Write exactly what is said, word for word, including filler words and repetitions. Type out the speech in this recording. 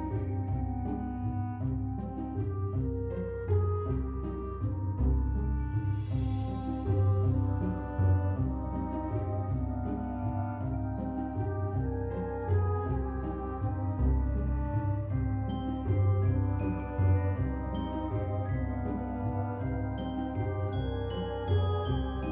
(no speech)